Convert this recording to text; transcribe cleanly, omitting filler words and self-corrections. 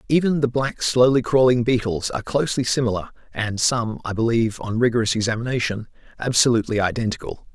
Even the black slowly crawling beetles are closely similar, and some, I believe on rigorous examination, absolutely identical.